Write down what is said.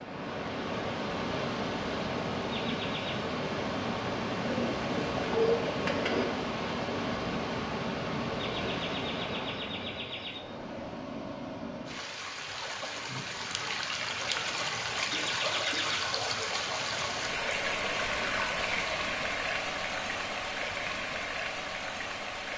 (no speech)